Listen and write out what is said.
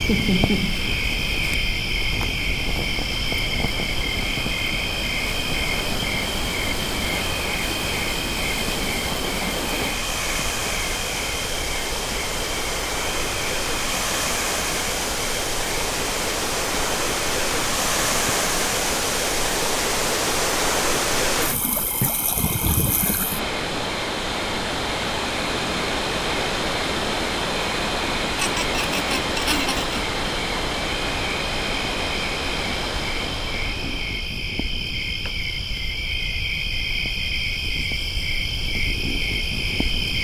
(no speech)